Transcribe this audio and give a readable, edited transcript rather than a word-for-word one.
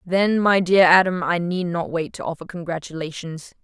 Then, my dear Adam, I need not wait to offer congratulations.